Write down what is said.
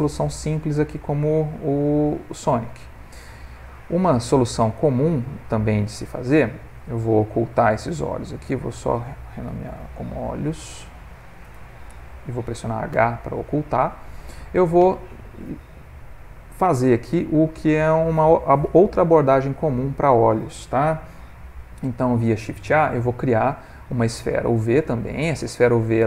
solução simples aqui como o Sonic. Uma solução comum também de se fazer, eu vou ocultar esses olhos aqui, vou só renomear como olhos e vou pressionar H para ocultar. Eu vou fazer aqui o que é uma outra abordagem comum para olhos, tá? Então, via Shift A, eu vou criar uma esfera UV também. Essa esfera UV